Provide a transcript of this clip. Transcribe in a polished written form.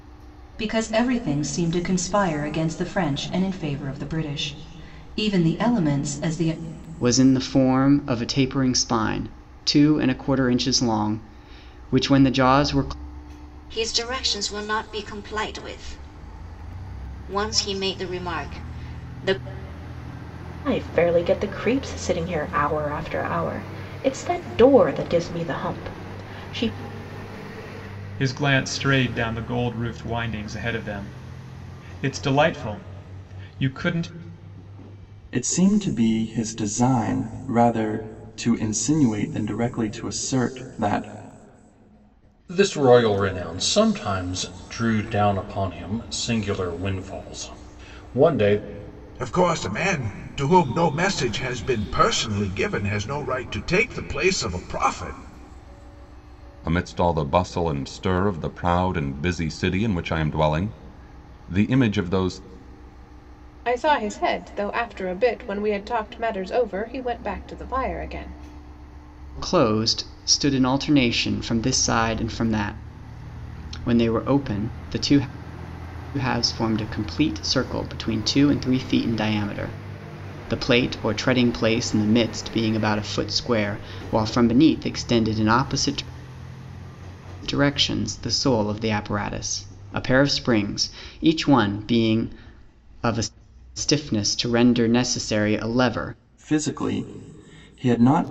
Because everything seemed to conspire against the French and in favour of the British. Even the elements, as the was in the form of a tapering spine, 2 1/4 inches long, which when the jaws were his directions will not be complied with. Once he made the remark, I fairly get the creeps sitting here hour after hour. It's that door that gives me the hump. His glance strayed down the gold-roofed windings ahead of them. It's delightful. You couldn't... It seemed to be his design, rather to insinuate than directly to assert that this royal renown sometimes drew down upon him singular windfalls. One day... Of course, a man to whom no message has been personally given has no right to take the place of a prophet. Amidst all the bustle and stir of the proud and busy city in which I am dwelling, the image of those... I saw his head, though after a bit, when we had talked matters over, he went back to the fire again. Closed stood in alternation from this side and from that. When they were open, the two halves formed a complete circle between 2 and 3 feet in diameter, the plate or treading place in the midst being about a foot square, while from beneath extended in opposite directions the sole of the apparatus, a pair of springs, each one being of a stiffness to render necessary a lever. Physically, he had not